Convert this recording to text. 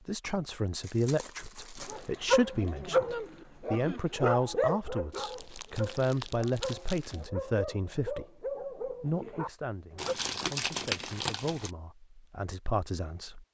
this transference of the electorate, it should be mentioned, the Emperor Charles afterwards confirmed by letters patent in 1350, notwithstanding the contestation of Waldemar and his partisans.